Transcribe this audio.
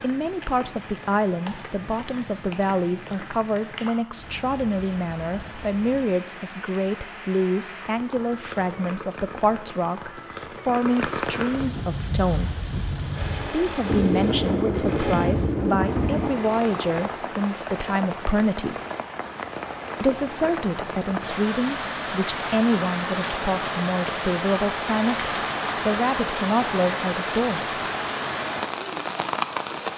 In many parts of the island, the bottoms of the valleys are covered in an extraordinary manner by myriads of great, loose, angular fragments of the quartz rock, forming streams of stones. These have been mentioned with surprise by every voyager since the time of Pernety. It is asserted that in Sweden, to which anyone would have thought a more favorable climate, the rabbit cannot live out of doors.